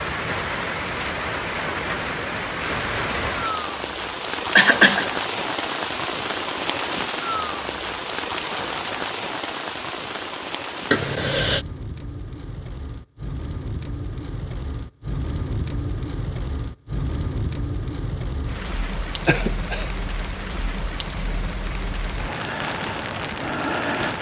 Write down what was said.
(no speech)